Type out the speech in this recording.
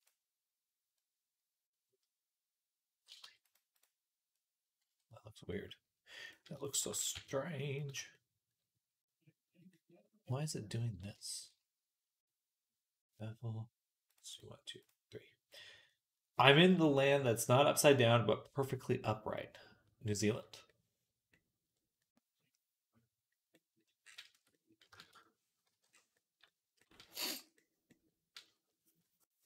That looks weird. That looks so strange. Why is it doing this? Bevel. Let's see, 1, 2, 3. I'm in the land that's not upside down, but perfectly upright. New Zealand.